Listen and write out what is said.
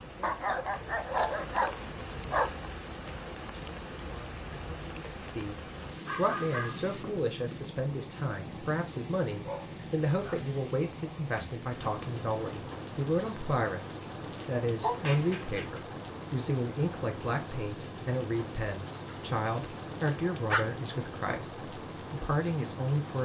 He succeed. What man is so foolish as to spend his time, perhaps his money, in the hope that you will waste his investment by talking dully? He wrote on papyrus, that is, on reed paper, using an ink like black paint and a reed pen. Child, our dear brother is with Christ. The parting is only for